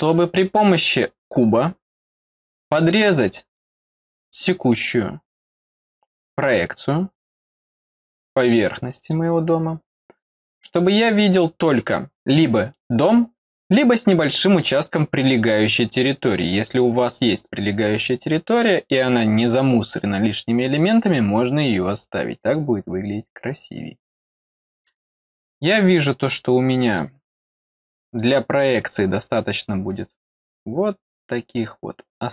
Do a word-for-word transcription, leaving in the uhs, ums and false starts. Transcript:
чтобы при помощи куба подрезать текущую проекцию поверхности моего дома, чтобы я видел только либо дом, либо с небольшим участком прилегающей территории. Если у вас есть прилегающая территория и она не замусорена лишними элементами, можно ее оставить. Так будет выглядеть красивее. Я вижу то, что у меня для проекции достаточно будет вот таких вот